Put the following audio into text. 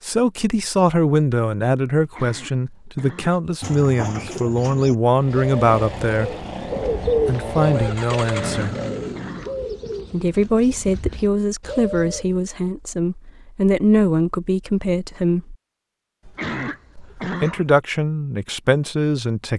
So Kitty sought her window and added her question to the countless millions forlornly wandering about up there and finding no answer. And everybody said that he was as clever as he was handsome, and that no one could be compared to him. Introduction, expenses, and